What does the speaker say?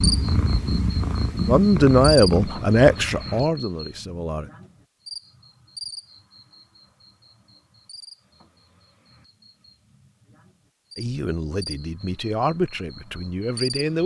Undeniable and extraordinary similarity. You and Liddy need me to arbitrate between you every day in the week.